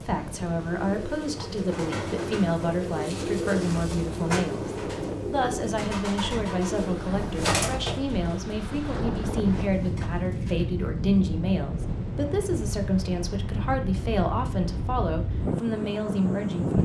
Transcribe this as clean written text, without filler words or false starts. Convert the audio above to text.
Facts, however, are opposed to the belief that female butterflies prefer the more beautiful males. Thus, as I have been assured by several collectors, fresh females may frequently be seen paired with battered, faded, or dingy males, but this is a circumstance which could hardly fail often to follow from the males emerging from